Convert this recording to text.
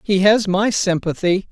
He has my sympathy.